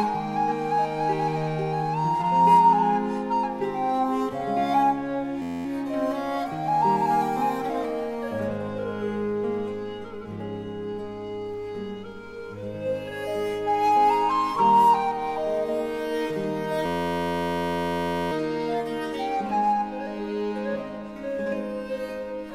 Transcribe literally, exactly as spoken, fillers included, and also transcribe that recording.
(no speech)